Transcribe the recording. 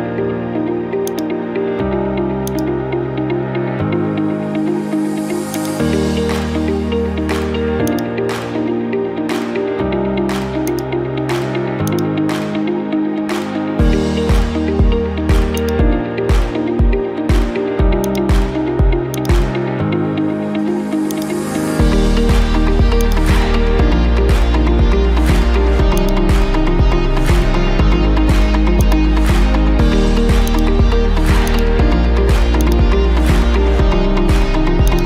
(no speech)